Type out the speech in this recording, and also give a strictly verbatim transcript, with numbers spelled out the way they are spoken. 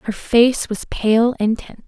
Her face was pale and tense.